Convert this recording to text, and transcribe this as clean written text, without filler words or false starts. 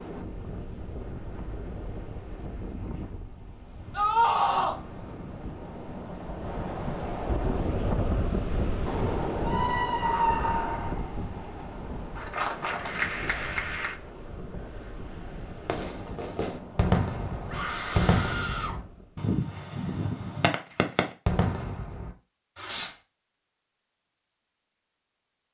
(no speech)